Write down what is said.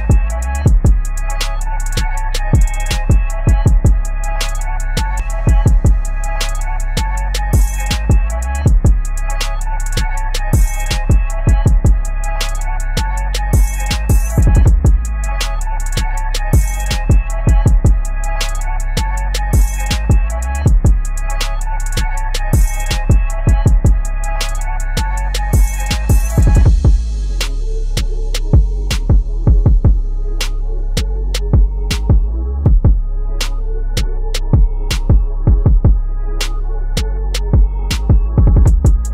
(no speech)